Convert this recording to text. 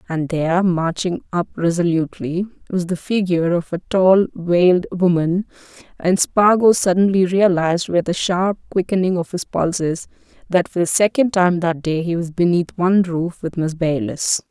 and there, marching up resolutely, was the figure of a tall, veiled woman, and Spargo suddenly realized with a sharp quickening of his pulses that for the second time that day he was beneath one roof with Miss Bayliss.